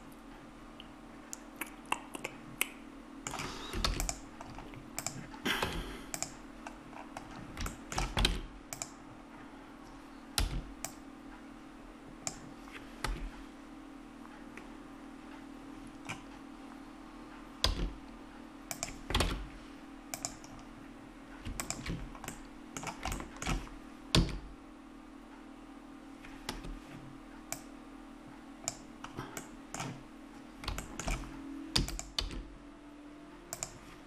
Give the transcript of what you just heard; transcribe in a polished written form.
(no speech)